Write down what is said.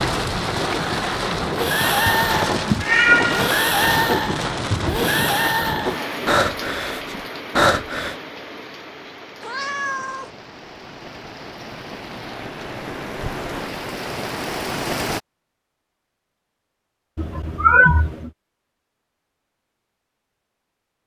(no speech)